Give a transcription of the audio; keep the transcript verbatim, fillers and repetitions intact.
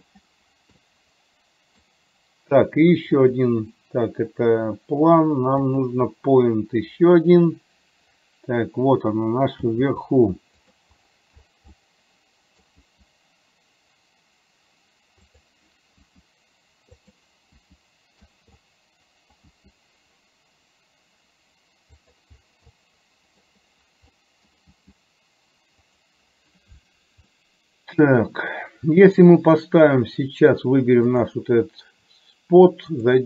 Так, и еще один. Так, это план. Нам нужно point еще один. Так, вот он у нас вверху. Так, если мы поставим сейчас, выберем наш вот этот спот, зайдем.